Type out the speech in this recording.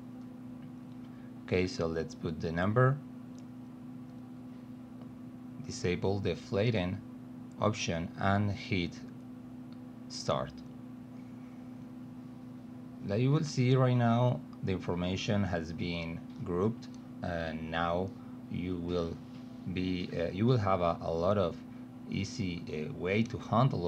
Okay, so let's put the number, disable the flatten option and hit start. Like you will see right now, the information has been grouped, and now you will have a lot of easy way to handle